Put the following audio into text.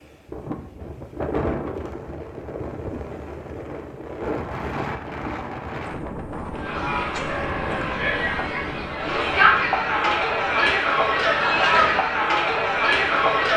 (no speech)